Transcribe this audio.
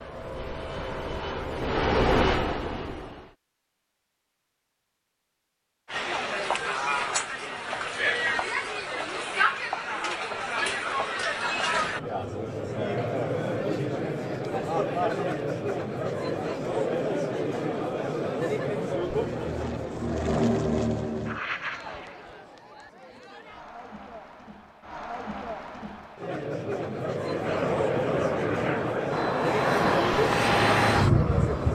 (no speech)